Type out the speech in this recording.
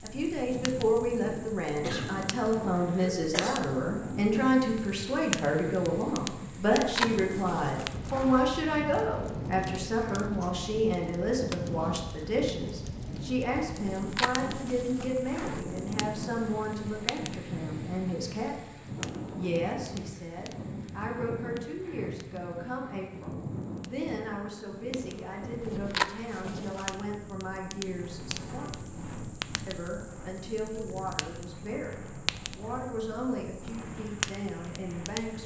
A few days before we left the ranch, I telephoned Mrs. Latimer and tried to persuade her to go along. But she replied, "Well, why should I go?" After supper, while she and Elizabeth washed the dishes, she asked him why he didn't get married and have someone to look after him and his cat. "Yes," he said, "I wrote her 2 years ago come April. Then I was so busy I didn't go to town till I went for my year's supply. Until the water was buried. Water was only a few feet down and the banks